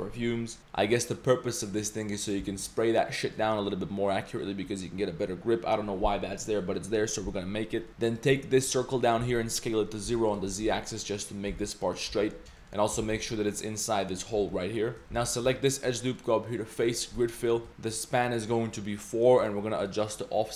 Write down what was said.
perfumes. I guess the purpose of this thing is so you can spray that shit down a little bit more accurately because you can get a better grip. I don't know why that's there, but it's there, so we're gonna make it. Then take this circle down here and scale it to 0 on the Z-axis just to make this part straight. And also make sure that it's inside this hole right here. Now select this edge loop, go up here to face, grid fill. The span is going to be 4 and we're going to adjust the offset